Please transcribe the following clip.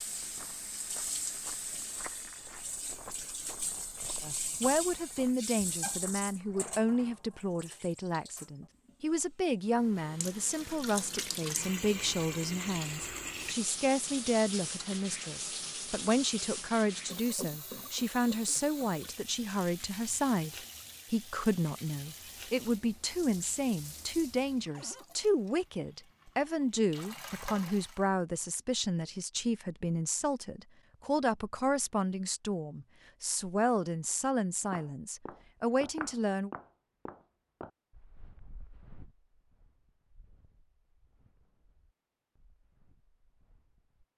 Where would have been the danger for the man who would only have deplored a fatal accident? He was a big young man with a simple rustic face and big shoulders and hands. She scarcely dared look at her mistress, but when she took courage to do so, she found her so white that she hurried to her side. He could not know. It would be too insane, too dangerous, too wicked. Evan Dhu, upon whose brow the suspicion that his chief had been insulted, called up a corresponding storm, swelled in sullen silence, awaiting to learn